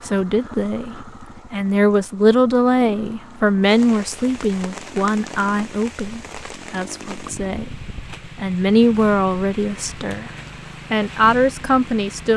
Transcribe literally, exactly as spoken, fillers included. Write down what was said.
So did they. And there was little delay, for men were sleeping with one eye open, as folks say, and many were already astir. And Otter's company stood